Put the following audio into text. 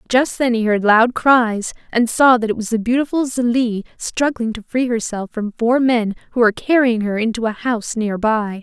Just then he heard loud cries, and saw that it was the beautiful Zélie struggling to free herself from 4 men who were carrying her into a house nearby.